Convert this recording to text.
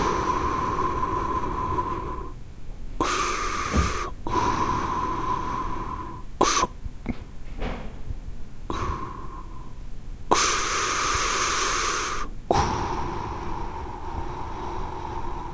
(no speech)